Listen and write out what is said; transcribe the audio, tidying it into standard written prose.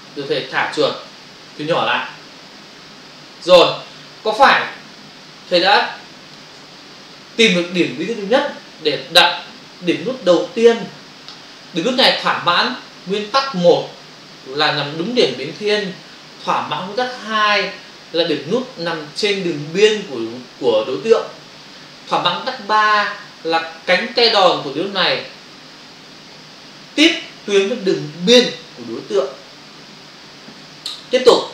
Tôi có thể thả chuột thu nhỏ lại. Rồi, có phải thầy đã tìm được điểm bí quyết nhất để đặt điểm nút đầu tiên? Điểm nút này thỏa mãn nguyên tắc 1 là nằm đúng điểm biến thiên, thỏa mãn nguyên tắc 2 là điểm nút nằm trên đường biên của đối tượng, thỏa mãn nguyên tắc 3 là cánh tay đòn của điểm này tiếp tuyến với đường biên của đối tượng. Tiếp tục